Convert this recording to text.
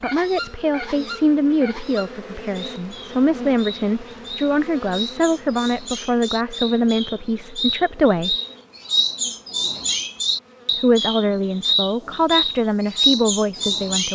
But Margaret's pale face seemed a mute appeal for comparison, so Miss Lamberton drew on her gloves, settled her bonnet before the glass over the mantelpiece, and tripped away. Who was elderly and slow, called after them in a feeble voice as they went away.